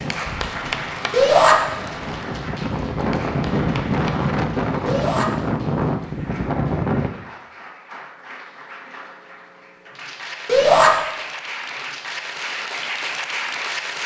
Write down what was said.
(no speech)